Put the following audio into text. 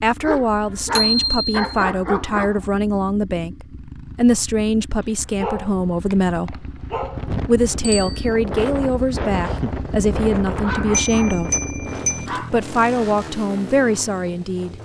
After a while, the strange puppy and Fido grew tired of running along the bank, and the strange puppy scampered home over the meadow, with his tail carried gaily over his back, as if he had nothing to be ashamed of. But Fido walked home very sorry indeed.